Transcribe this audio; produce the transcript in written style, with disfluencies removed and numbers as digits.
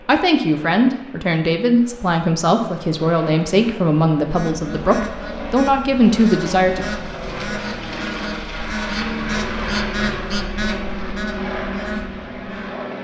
"I thank you, friend," returned David, supplying himself, like his royal namesake, from among the pebbles of the brook, though not given to the desire to...